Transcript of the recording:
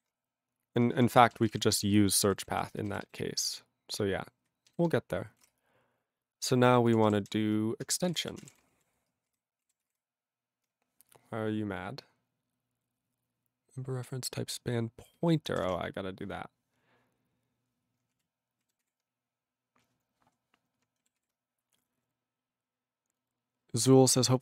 In fact, we could just use search path in that case. So yeah, we'll get there. So now we want to do extension. Why are you mad? Member reference type span pointer. Oh, I gotta do that. Zool says, hope